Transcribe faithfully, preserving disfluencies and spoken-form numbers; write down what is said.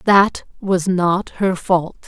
That was not her fault.